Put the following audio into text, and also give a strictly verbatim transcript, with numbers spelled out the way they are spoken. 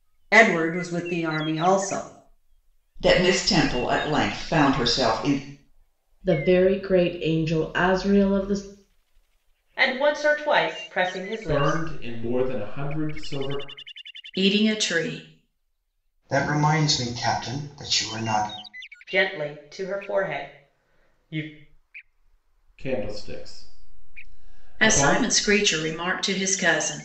Edward was with the army also. That Miss Temple at length found herself in the very great angel Azrael of the... And once or twice pressing his lips. Burned in more than a hundred silver... Eating a tree. That reminds me, Captain, that you are not... Gently to her forehead. You... Candlesticks. As Simon Screecher remarked to his cousin,